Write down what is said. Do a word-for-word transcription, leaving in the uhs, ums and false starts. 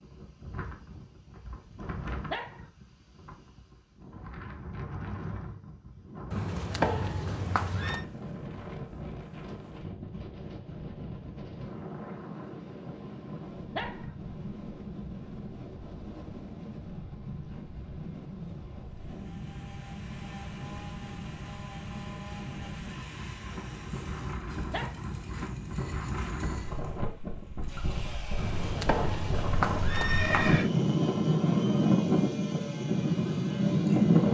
(no speech)